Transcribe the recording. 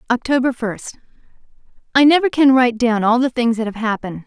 October 1st. I never can write down all the things that have happened.